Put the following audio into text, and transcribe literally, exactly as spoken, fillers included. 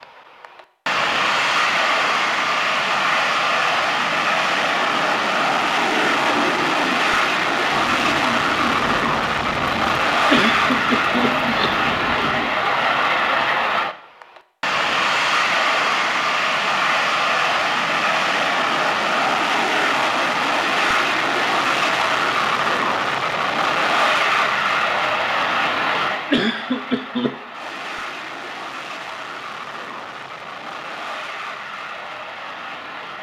(no speech)